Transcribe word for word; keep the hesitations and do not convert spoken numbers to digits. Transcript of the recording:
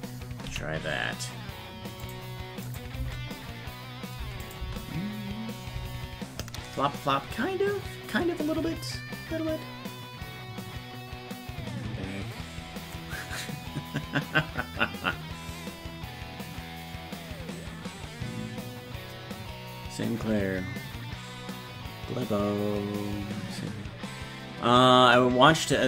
Try that. Flop, flop, kind of, kind of a little bit, a little bit. Sinclair. Glebo. Uh, I watched uh,